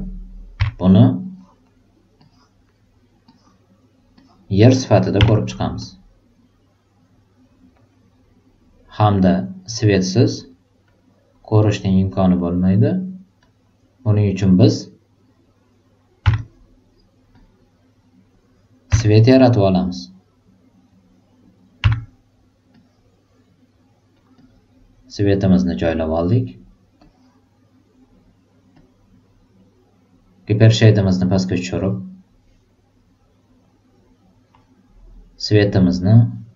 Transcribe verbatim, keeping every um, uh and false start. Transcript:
Buni yer sifatida ko'rib chiqamiz. Hamda svetsiz ko'rishning imkoni bo'lmaydi. Buning uchun biz svet yaratib olamiz. Svetimizni joylab oldik. Hypershadimizni pastga tushirib, svetimizni